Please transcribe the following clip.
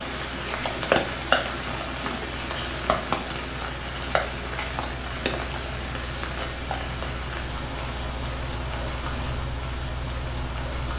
(no speech)